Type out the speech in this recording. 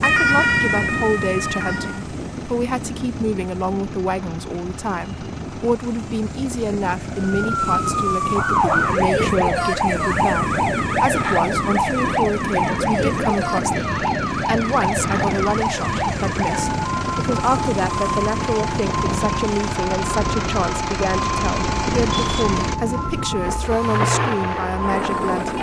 I could not give up whole days to hunting, for we had to keep moving along with the wagons all the time, or it would have been easy enough in many parts to locate the group and make sure of getting a good bag. As it was, on 3 or 4 occasions we did come across them, and once I got a running shot, but missed. It was after that the natural effect of such a meeting and such a chance began to tell. Appeared before me as a picture is thrown on the screen by a magic lantern.